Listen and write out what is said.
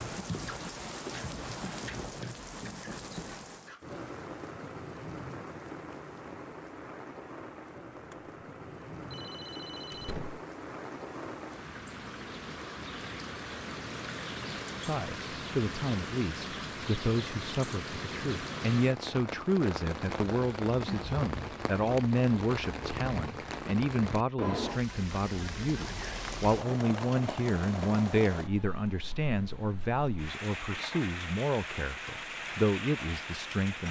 side, for the time at least, with those who suffer for the truth. And yet so true is it that the world loves its own, that all men worship talent, and even bodily strength and bodily beauty, while only one here and one there either understands or values or pursues moral character, though it is the strength and